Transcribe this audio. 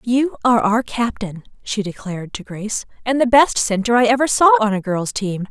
"You are our captain," she declared to Grace, "and the best center I ever saw on a girls' team.